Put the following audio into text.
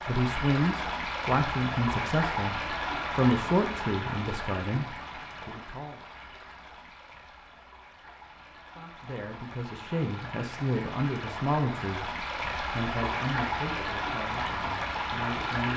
but he swims, flashy and successful, from the short tree I'm discarding to the tall. Stops there because the shade has slid under the smaller tree and has unmistakably caught up with me, and I just wanted